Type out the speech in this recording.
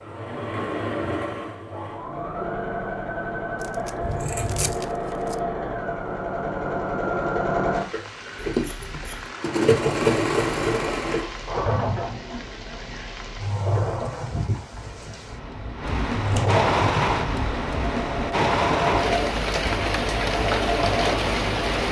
(no speech)